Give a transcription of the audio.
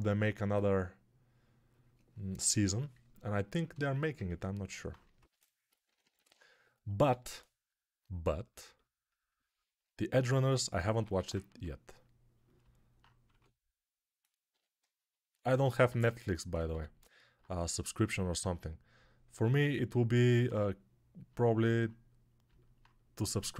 they make another season, and I think they're making it, I'm not sure. But the Edgerunners, I haven't watched it yet. I don't have Netflix, by the way, subscription or something. For me, it will be probably to subscribe